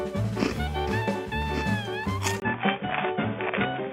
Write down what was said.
(no speech)